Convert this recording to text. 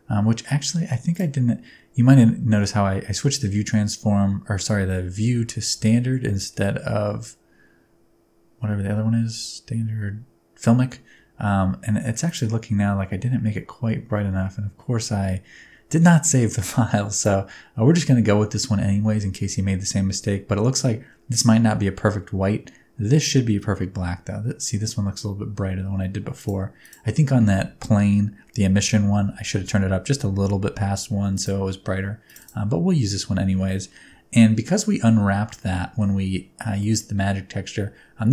which actually I think I didn't. You might have noticed how I switched the view transform, or sorry, the view to standard instead of whatever the other one is, standard filmic. And it's actually looking now like I didn't make it quite bright enough. And of course I did not save the file. So we're just going to go with this one anyways in case you made the same mistake. But it looks like this might not be a perfect white. This should be a perfect black though. See, this one looks a little bit brighter than what I did before. I think on that plane, the emission one, I should have turned it up just a little bit past 1 so it was brighter. But we'll use this one anyways. And because we unwrapped that when we used the magic texture,